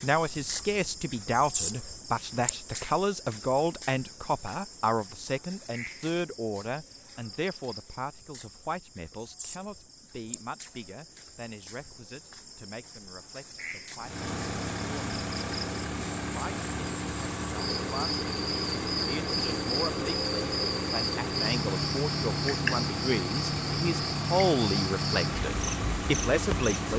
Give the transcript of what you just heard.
Now it is scarce to be doubted but that the colours of gold and copper are of the second and third order, and therefore the particles of white metals cannot be much bigger than is requisite to make them reflect the whiteness of water. Light if the incident more obliquely than at an angle of 40 or 41 degrees, it is wholly reflected. If less obliquely,